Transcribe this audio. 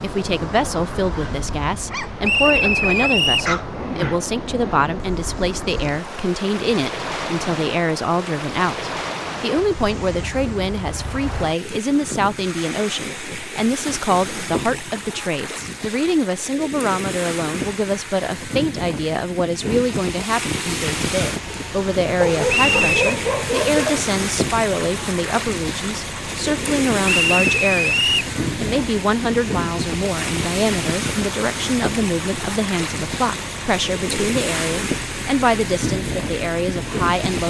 If we take a vessel filled with this gas and pour it into another vessel, it will sink to the bottom and displace the air contained in it until the air is all driven out. The only point where the trade wind has free play is in the South Indian Ocean, and this is called the heart of the trades. The reading of a single barometer alone will give us but a faint idea of what is really going to happen from day to day. Over the area of high pressure, the air descends spirally from the upper regions, circling around a large area. It may be 100 miles or more in diameter in the direction of the movement of the hands of the clock, pressure between the areas, and by the distance that the areas of high and low